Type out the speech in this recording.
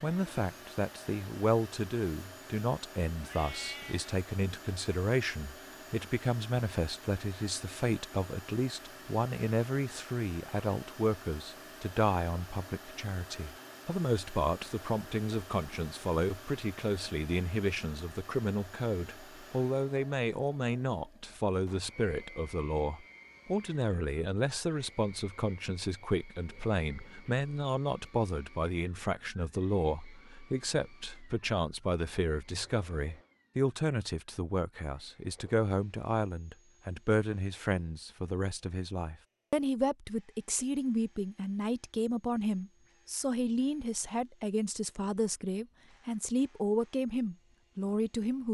When the fact that the well-to-do do not end thus is taken into consideration, it becomes manifest that it is the fate of at least 1 in every 3 adult workers to die on public charity. For the most part, the promptings of conscience follow pretty closely the inhibitions of the criminal code, although they may or may not follow the spirit of the law. Ordinarily, unless the response of conscience is quick and plain, men are not bothered by the infraction of the law, except perchance by the fear of discovery. The alternative to the workhouse is to go home to Ireland and burden his friends for the rest of his life. Then he wept with exceeding weeping, and night came upon him. So he leaned his head against his father's grave, and sleep overcame him. Glory to him who